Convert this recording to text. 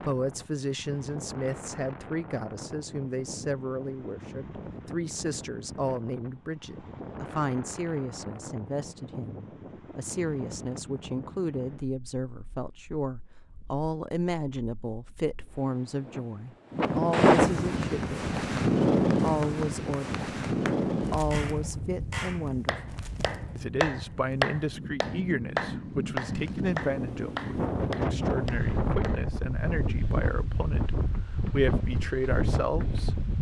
Poets, physicians, and smiths had 3 goddesses whom they severally worshipped, 3 sisters, all named Bridget. A fine seriousness invested him, a seriousness which included, the observer felt sure, all imaginable fit forms of joy. All was as it should be. All was ordered. All was fit and wonderful. As it is by an indiscreet eagerness, which was taken advantage of with extraordinary quickness and energy by our opponent, we have betrayed ourselves,